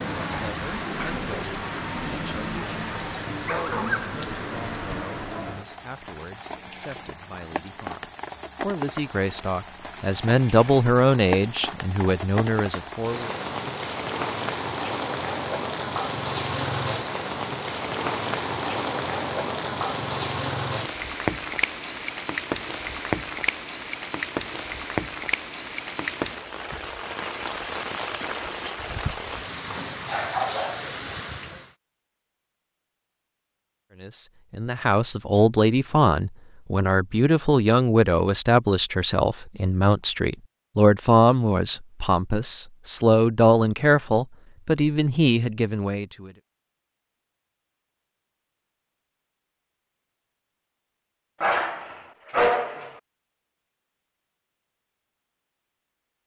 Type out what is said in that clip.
clever, and bold in each occasion, seldom submitted to Prospero, and was afterwards accepted by Lady Fawn. Poor Lizzie Greystock, as men double her own age, and who had known her as a forward in the house of old Lady Fawn, when our beautiful young widow established herself in Mount Street. Lord Fawn was pompous, slow, dull, and careful, but even he had given way to it.